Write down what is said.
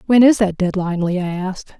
When is that deadline? Leah asked.